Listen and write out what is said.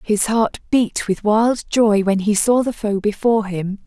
His heart beat with wild joy when he saw the foe before him.